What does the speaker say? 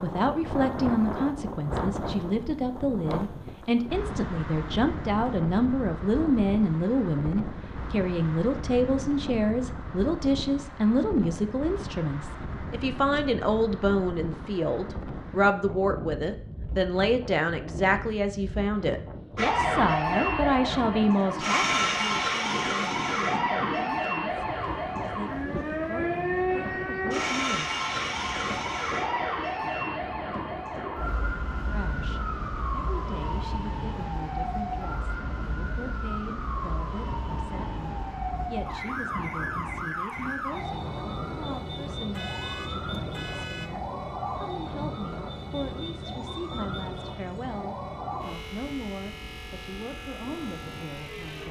Without reflecting on the consequences, she lifted up the lid, and instantly there jumped out a number of little men and little women, carrying little tables and chairs, little dishes, and little musical instruments. If you find an old bone in the field, rub the wart with it, then lay it down exactly as you found it. Yes, sire, but I shall be most happy. Yet she was neither conceited nor boastful. Oh, Percinet, she cried in despair, come and help me, or at least receive my last farewell, and no more, but to work her own little hair upon